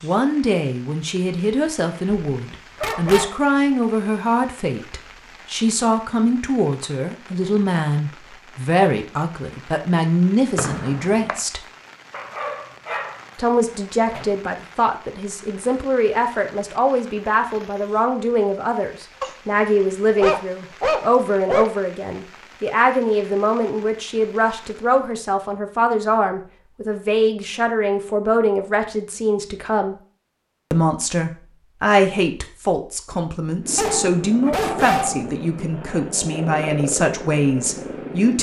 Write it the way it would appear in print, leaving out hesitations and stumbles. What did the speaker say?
One day, when she had hid herself in a wood and was crying over her hard fate, she saw coming towards her a little man, very ugly but magnificently dressed. Tom was dejected by the thought that his exemplary effort must always be baffled by the wrongdoing of others. Maggie was living through, over and over again, the agony of the moment in which she had rushed to throw herself on her father's arm, with a vague, shuddering foreboding of wretched scenes to come. The monster. I hate false compliments, so do not fancy that you can coax me by any such ways. You